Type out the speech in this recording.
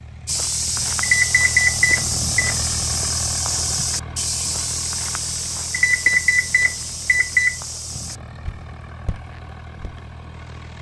(no speech)